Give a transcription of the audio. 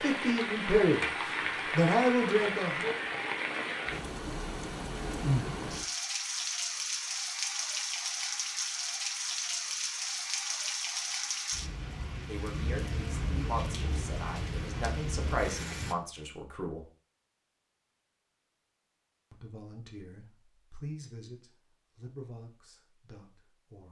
50 imperial. Then I will drink a They were mere beastly monsters, said I. It was nothing surprising if monsters were cruel. To volunteer, please visit LibriVox.org.